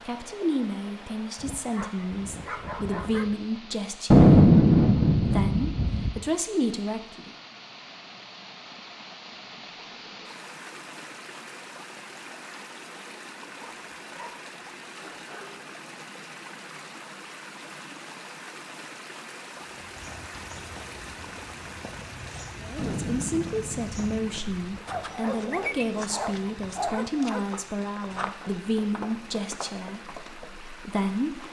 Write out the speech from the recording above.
Captain Nemo finished his sentence with a vehement gesture. Then, addressing me directly, instantly set in motion, and the log gave our speed as 20 miles per hour with vehement gesture. Then,